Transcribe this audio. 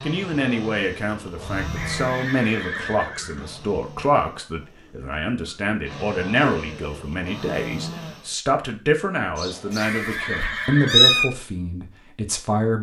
Can you in any way account for the fact that so many of the clocks in the store, clocks that, as I understand it, ordinarily go for many days, stopped at different hours the night of the killing? In the baleful fiend, its fire